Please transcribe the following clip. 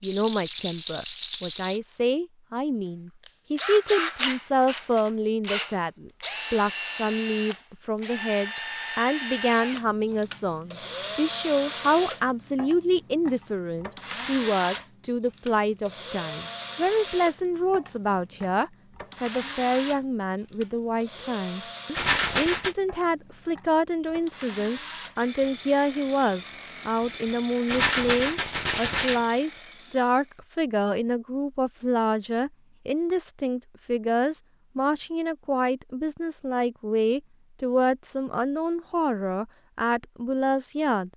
You know my temper. What I say, I mean. He seated himself firmly in the saddle, plucked some leaves from the hedge, and began humming a song to show how absolutely indifferent he was to the flight of time. "Very pleasant roads about here," said the fair young man with the white tie. Incident had flickered into incident until here he was, out in the moonlit lane, a slight, dark figure in a group of larger, indistinct figures marching in a quite businesslike way towards some unknown horror at Buller's yard.